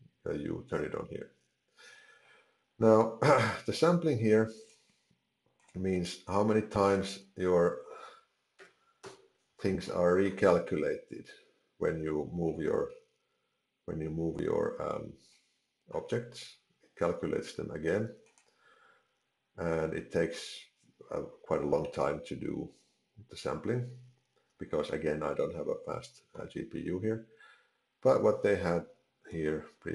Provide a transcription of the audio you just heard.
you turn it on here. Now the sampling here means how many times your things are recalculated when you move your objects. It calculates them again, and it takes quite a long time to do the sampling because again I don't have a fast GPU here. But what they had here